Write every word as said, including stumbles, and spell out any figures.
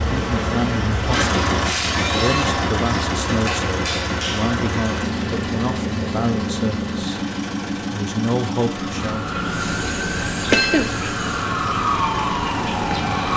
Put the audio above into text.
Even if landing impossible, it aims for the last snowstorm, lying behind but when often a barren surface. There is no hope of shelter.